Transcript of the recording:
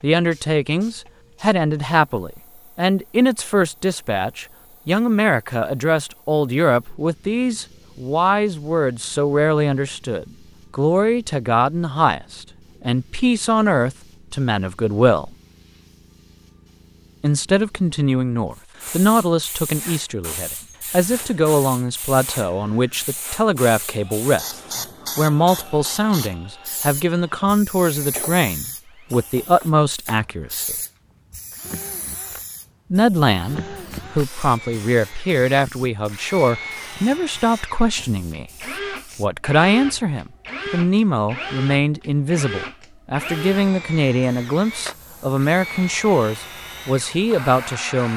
The undertakings had ended happily, and in its first dispatch, young America addressed old Europe with these wise words so rarely understood: "Glory to God in the highest, and peace on earth to men of good will." Instead of continuing north, the Nautilus took an easterly heading, as if to go along this plateau on which the telegraph cable rests, where multiple soundings have given the contours of the terrain with the utmost accuracy. Ned Land, who promptly reappeared after we hugged shore, never stopped questioning me. What could I answer him? The Nemo remained invisible. After giving the Canadian a glimpse of American shores, was he about to show me